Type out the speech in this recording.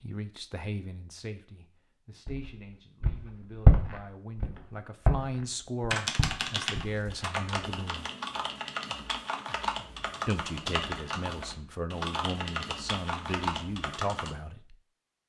He reached the haven in safety, the station agent leaving the building by a window like a flying squirrel as the garrison entered the building. Don't you take it as meddlesome for an old woman with a son as big as you to talk about it.